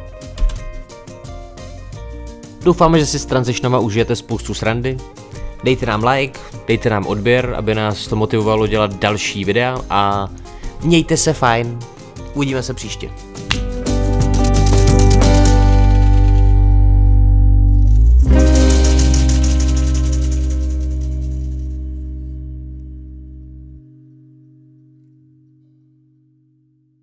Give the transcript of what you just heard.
Doufáme, že si s transitionama užijete spoustu srandy. Dejte nám like, dejte nám odběr, aby nás to motivovalo dělat další videa a mějte se fajn. Uvidíme se příště.